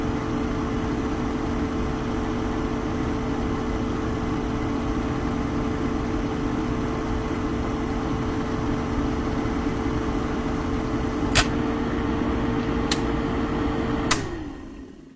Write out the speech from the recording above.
(no speech)